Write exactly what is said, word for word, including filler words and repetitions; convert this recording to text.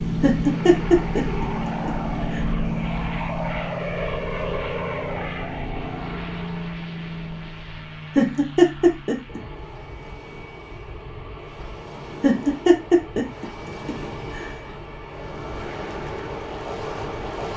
(no speech)